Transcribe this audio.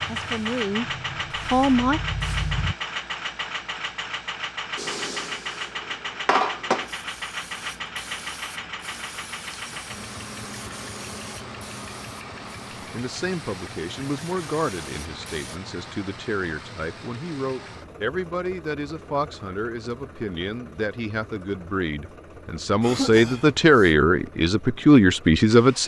As for me, all my... In the same publication was more guarded in his statements as to the terrier type when he wrote, "Everybody that is a fox hunter is of opinion that he hath a good breed, and some will say that the terrier is a peculiar species of itself."